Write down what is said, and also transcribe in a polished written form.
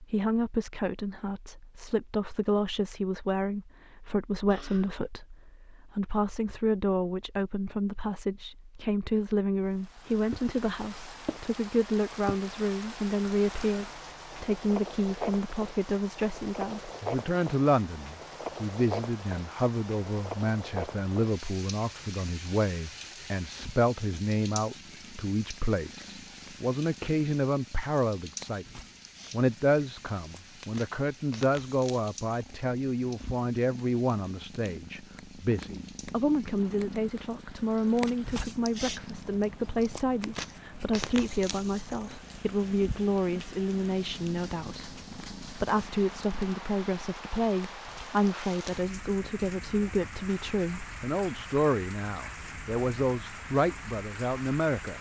He hung up his coat and hat, slipped off the galoshes he was wearing, for it was wet underfoot, and passing through a door which opened from the passage, came to his living room. He went into the house, took a good look round his room, and then reappeared, taking the key from the pocket of his dressing gown. His return to London, he visited and hovered over Manchester and Liverpool and Oxford on his way, and spelt his name out to each place, was an occasion of unparalleled excitement. When it does come, when the curtain does go up, I tell you, you'll find everyone on the stage busy. A woman comes in at 8 o'clock tomorrow morning to cook my breakfast and make the place tidy, but I sleep here by myself. It will be a glorious illumination, no doubt. But as to its stopping the progress of the play, I'm afraid that it is altogether too good to be true. An old story now. There was those Wright brothers out in America.